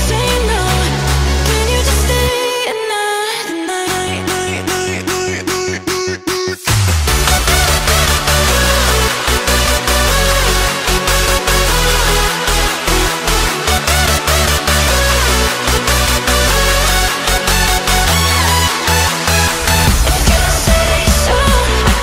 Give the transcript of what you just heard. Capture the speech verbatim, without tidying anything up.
(no speech)